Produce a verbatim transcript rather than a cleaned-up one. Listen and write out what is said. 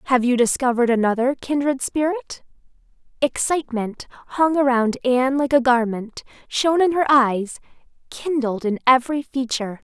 Have you discovered another kindred spirit? Excitement hung around Anne like a garment, shone in her eyes, kindled in every feature.